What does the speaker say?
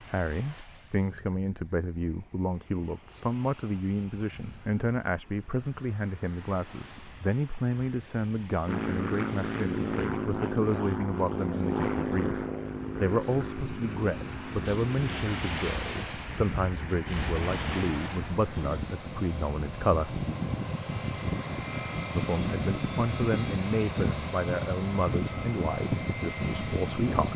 Harry, things coming into better view with long heel looked somewhat to the Union position, and Turner Ashby presently handed him the glasses. Then he plainly discerned the guns and a great massive infantry, with the colours waving above them in the gentle breeze. They were all supposed to be grey, but there were many shades of grey, sometimes verging to a light blue with butternut as the predominant colour. The form had been spun for them and made for them by their own mothers and wives, listeners or sweethearts.